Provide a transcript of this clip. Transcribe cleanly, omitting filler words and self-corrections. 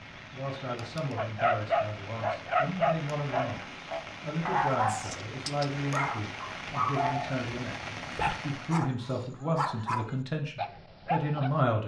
whilst rather somewhat embarrassed by the once, made one of them. A little brown fellow was lying in the group, and giving a turn of the neck. He threw himself at once into the contention, but in a milder